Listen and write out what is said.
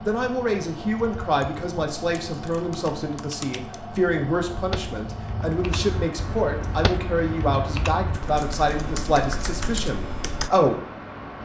Then I will raise a hue and cry because my slaves have thrown themselves into the sea, fearing worse punishment, and when the ship makes port, I will carry you out as baggage without exciting the slightest suspicion. Oh,